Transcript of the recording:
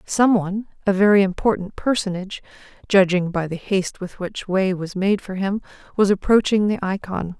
Someone, a very important personage, judging by the haste with which way was made for him, was approaching the icon.